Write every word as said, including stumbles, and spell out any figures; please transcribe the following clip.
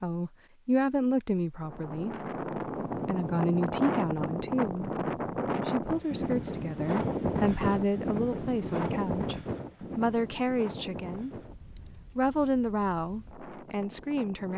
Oh, you haven't looked at me properly. And I've got a new tea gown on, too. She pulled her skirts together and patted a little place on the couch. Mother Carey's chicken reveled in the row and screamed her